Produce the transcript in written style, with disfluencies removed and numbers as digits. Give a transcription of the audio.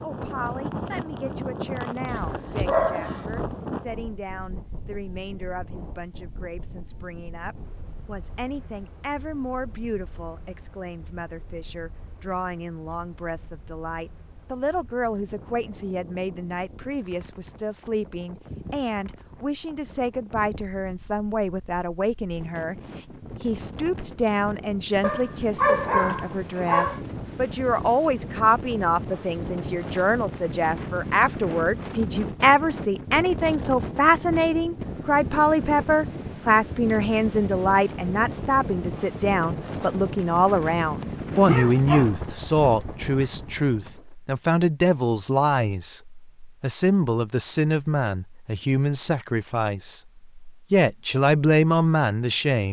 Oh, Polly, let me get you a chair now, begged Jasper, setting down the remainder of his bunch of grapes and springing up. "Was anything ever more beautiful?" exclaimed Mother Fisher, drawing in long breaths of delight. The little girl whose acquaintance he had made the night previous was still sleeping, and, wishing to say good by to her in some way without awakening her, he stooped down and gently kissed the skirt of her dress. "But you are always copying off the things into your journal," said Jasper, afterward. "Did you ever see anything so fascinating?" cried Polly Pepper, clasping her hands in delight and not stopping to sit down, but looking all around. "One who in youth sought truest truth and found a devil's lies, a symbol of the sin of man, a human sacrifice. Yet shall I blame on man the shame